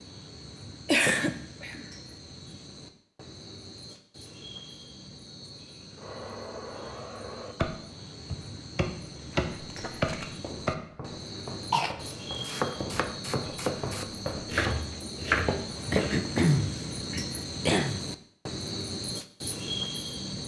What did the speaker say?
(no speech)